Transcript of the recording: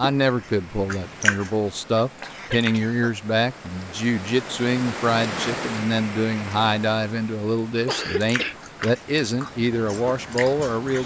I never could pull that finger bowl stuff, pinning your ears back and jiu-jitsuing fried chicken and then doing a high dive into a little dish that isn't either a wash bowl or a real